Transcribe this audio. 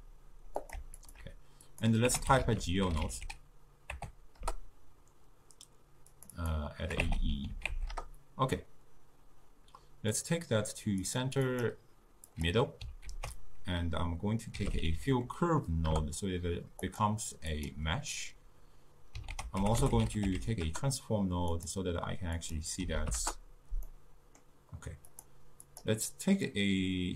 Okay, and let's type a geo node. Add AE. Okay, let's take that to center, middle, and I'm going to take a fill curve node so it becomes a mesh. I'm also going to take a transform node so that I can actually see that. Okay, let's take a